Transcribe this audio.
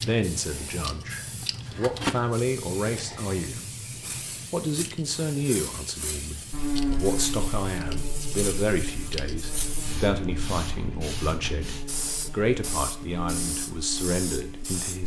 Then, said the judge, what family or race are you? What does it concern you, answered Ormond. Of what stock I am. It's been a very few days, without any fighting or bloodshed. The greater part of the island was surrendered into his